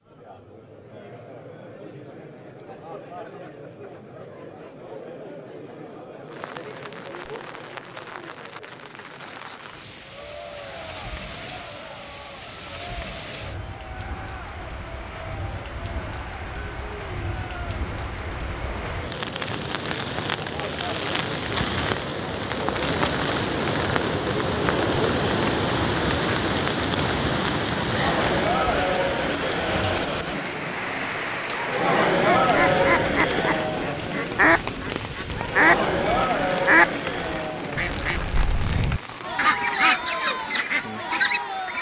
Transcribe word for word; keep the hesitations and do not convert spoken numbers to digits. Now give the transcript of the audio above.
(no speech)